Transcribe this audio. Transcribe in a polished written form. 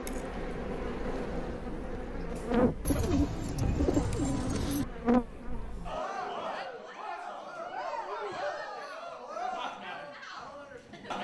(no speech)